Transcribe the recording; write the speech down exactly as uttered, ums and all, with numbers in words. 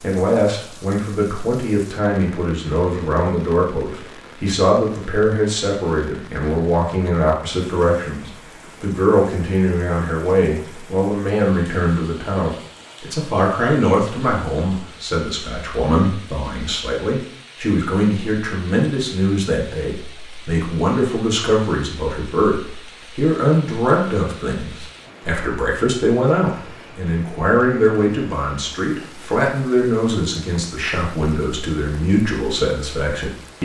And last, when for the twentieth time he put his nose round the doorpost, he saw that the pair had separated and were walking in opposite directions, the girl continuing on her way, while the man returned to the town. "It's a far cry north to my home," said the Scotch woman, thawing slightly. She was going to hear tremendous news that day, make wonderful discoveries about her bird, hear undreamt of things. After breakfast they went out, and inquiring their way to Bond Street, flattened their noses against the shop windows to their mutual satisfaction.